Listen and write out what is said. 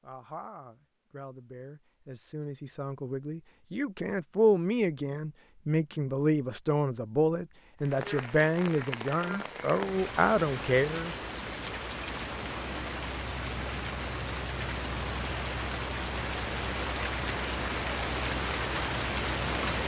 "Aha!" growled the bear, as soon as he saw Uncle Wiggily. "You can't fool me again, making believe a stone is a bullet, and that your bang is a gun. Oh, I don't care."